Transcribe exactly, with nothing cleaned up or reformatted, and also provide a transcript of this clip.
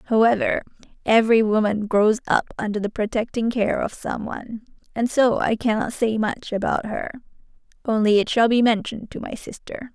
However, every woman grows up under the protecting care of someone, and so I cannot say much about her. Only it shall be mentioned to my sister.